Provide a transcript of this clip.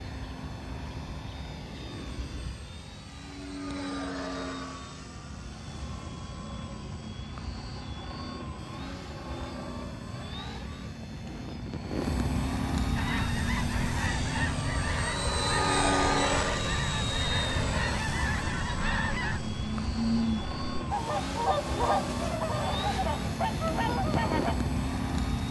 (no speech)